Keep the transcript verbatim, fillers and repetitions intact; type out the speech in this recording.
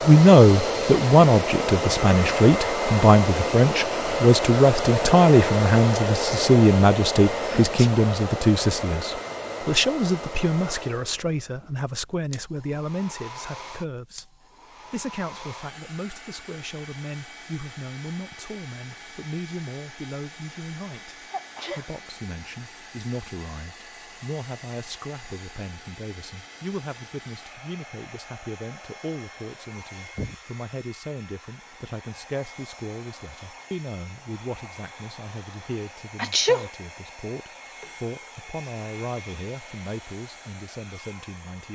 We know that one object of the Spanish fleet, combined with the French, was to wrest entirely from the hands of the Sicilian Majesty his kingdoms of the two Sicilies. The shoulders of the pure muscular are straighter and have a squareness where the alimentives have curves. This accounts for the fact that most of the square-shouldered men you have known were not tall men, but medium or below medium in height. The box you mention is not arrived, nor have I a scrap of a pen from Davison. You will have the goodness to communicate this happy event to all the courts in Italy, for my head is so indifferent that I can scarcely scrawl this letter. We know with what exactness I have adhered to the neutrality of this port, for upon our arrival here from Naples in December seventeen ninety-eight,